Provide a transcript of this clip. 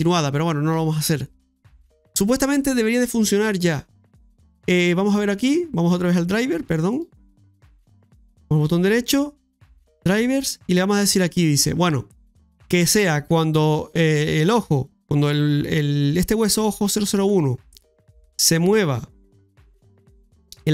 continuada, pero bueno, no lo vamos a hacer. Supuestamente debería de funcionar ya. Vamos a ver aquí, vamos otra vez al driver, perdón. Con el botón derecho, drivers, y le vamos a decir aquí, dice, bueno, que sea cuando el ojo, cuando este hueso ojo 001 se mueva